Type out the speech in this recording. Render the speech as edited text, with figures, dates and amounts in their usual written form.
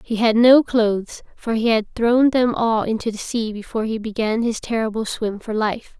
He had no clothes, for he had thrown them all into the sea before he began his terrible swim for life.